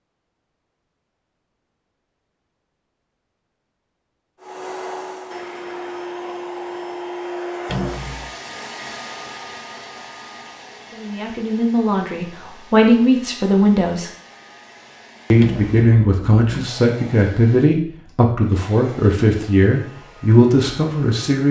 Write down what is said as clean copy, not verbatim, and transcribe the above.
In the afternoon in the laundry, Whiting reaches for the windows. Beginning with conscious psychic activity, up to the 4th or 5th year, you will discover a series